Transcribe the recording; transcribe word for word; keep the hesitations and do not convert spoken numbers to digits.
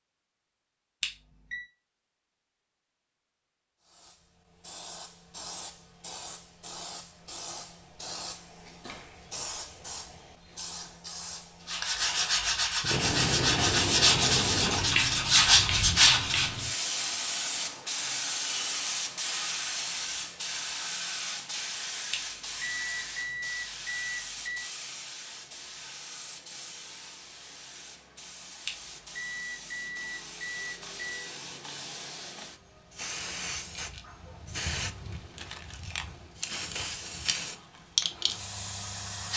(no speech)